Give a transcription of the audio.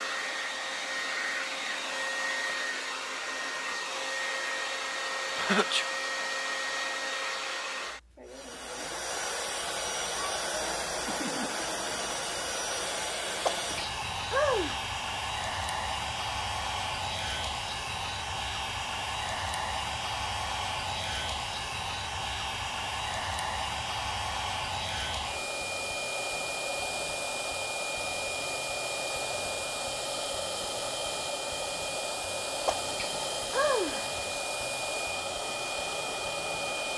(no speech)